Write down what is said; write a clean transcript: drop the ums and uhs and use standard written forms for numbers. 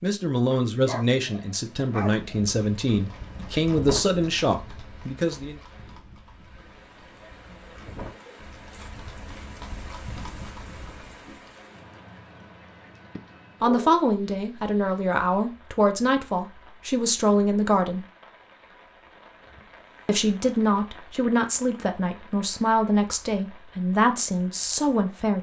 Mr. Malone's resignation in September 1917 came with a sudden shock because the On the following day, at an earlier hour, towards nightfall, she was strolling in the garden. If she did not, she would not sleep that night, nor smile the next day, and that seemed so unfair